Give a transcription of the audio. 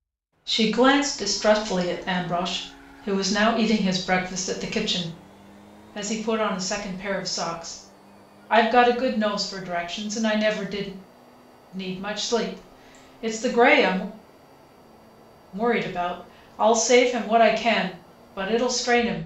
She glanced distrustfully at Ambrosch, who was now eating his breakfast at the kitchen, as he put on a second pair of socks. "I've got a good nose for directions, and I never did need much sleep. It's the Grey I'm worried about. I'll save him what I can, but it'll strain him.